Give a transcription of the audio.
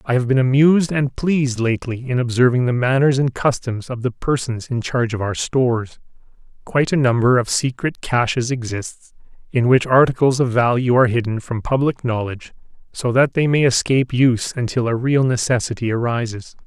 I have been amused and pleased lately in observing the manners and customs of the persons in charge of our stores. Quite a number of secret caches exists, in which articles of value are hidden from public knowledge, so that they may escape use until a real necessity arises.